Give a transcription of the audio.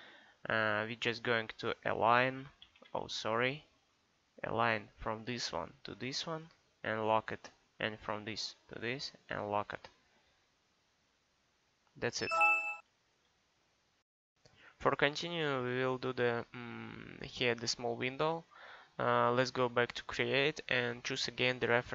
We're just going to align, align from this one to this one and lock it, and from this to this and lock it. That's it. For continue, we will do the here the small window. Let's go back to create and choose again the reference